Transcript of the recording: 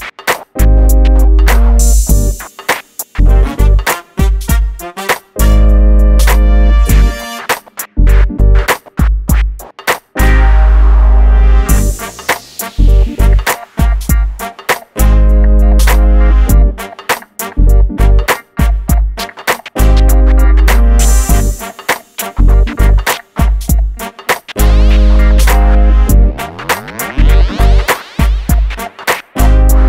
(no speech)